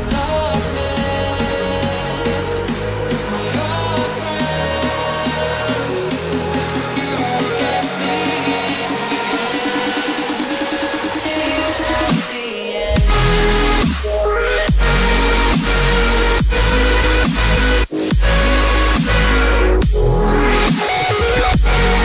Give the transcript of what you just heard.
(no speech)